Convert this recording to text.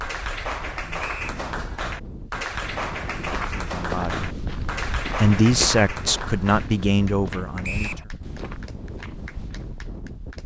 body, and these sects could not be gained over on any terms.